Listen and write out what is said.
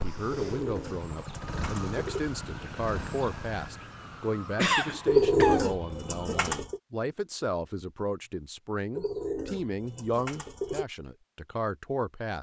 He heard a window thrown up, and the next instant the car tore past, going back to the station to go on the down line. Life itself is approached in spring, teeming, young, passionate. The car tore past.